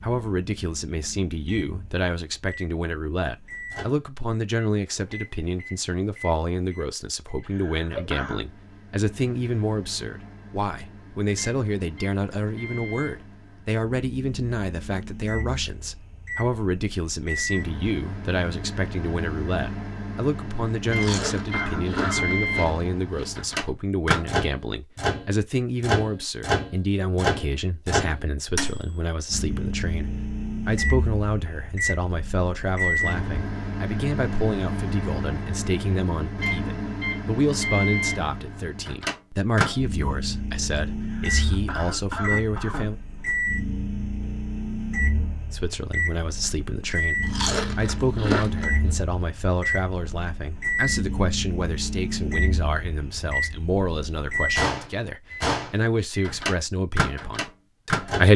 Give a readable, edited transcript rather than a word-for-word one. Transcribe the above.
However ridiculous it may seem to you that I was expecting to win at roulette, I look upon the generally accepted opinion concerning the folly and the grossness of hoping to win at gambling as a thing even more absurd. Why, when they settle here, they dare not utter even a word. They are ready even to deny the fact that they are Russians. However ridiculous it may seem to you that I was expecting to win at roulette, I look upon the generally accepted opinion concerning the folly and the grossness of hoping to win at gambling as a thing even more absurd. Indeed, on one occasion, this happened in Switzerland when I was asleep in the train. I had spoken aloud to her and set all my fellow travelers laughing. I began by pulling out 50 gulden and staking them on even. The wheel spun and stopped at 13. "That Marquis of yours," I said, "is he also familiar with your family?" Switzerland when I was asleep in the train. I had spoken aloud to her and set all my fellow travelers laughing. As to the question whether stakes and winnings are in themselves immoral is another question altogether, and I wish to express no opinion upon it. I had